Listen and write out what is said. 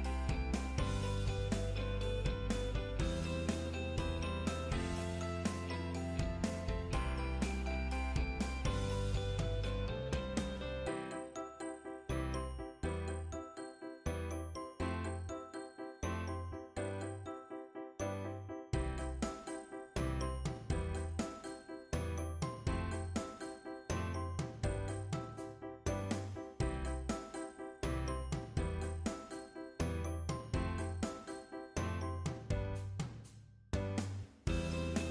(no speech)